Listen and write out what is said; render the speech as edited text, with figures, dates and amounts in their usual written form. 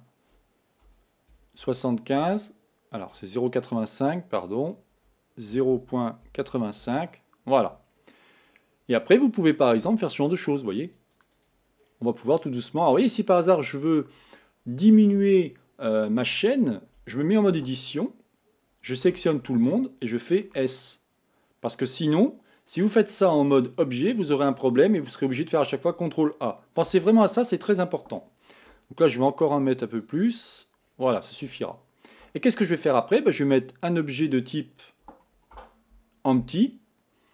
75, alors c'est 0,85, pardon, 0,85, voilà. Et après, vous pouvez par exemple faire ce genre de choses, vous voyez. On va pouvoir tout doucement... Alors, vous voyez, si par hasard je veux diminuer ma chaîne, je me mets en mode édition, je sélectionne tout le monde et je fais S. Parce que sinon, si vous faites ça en mode objet, vous aurez un problème et vous serez obligé de faire à chaque fois CTRL A. Pensez vraiment à ça, c'est très important. Donc là, je vais encore en mettre un peu plus. Voilà, ça suffira. Et qu'est-ce que je vais faire après? Je vais mettre un objet de type empty.